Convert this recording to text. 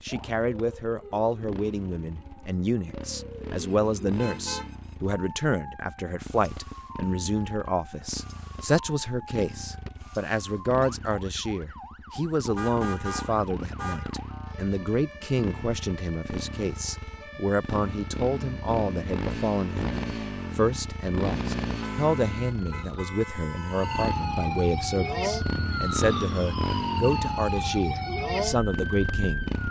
She carried with her all her waiting women and eunuchs, as well as the nurse, who had returned after her flight and resumed her office. Such was her case. But as regards Ardashir, he was alone with his father that night, and the great king questioned him of his case, whereupon he told him all that had befallen him. First and last, he called a handmaid that was with her in her apartment by way of service, and said to her, "Go to Ardashir, son of the great king.